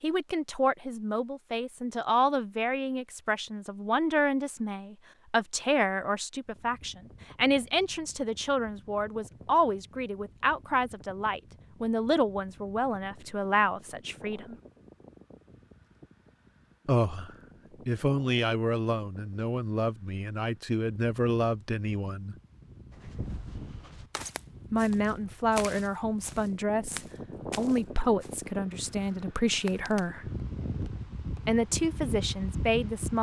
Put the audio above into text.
He would contort his mobile face into all the varying expressions of wonder and dismay, of terror or stupefaction, and his entrance to the children's ward was always greeted with outcries of delight when the little ones were well enough to allow of such freedom. Oh, if only I were alone and no one loved me, and I too had never loved anyone. My mountain flower in her homespun dress. Only poets could understand and appreciate her. And the two physicians bade the small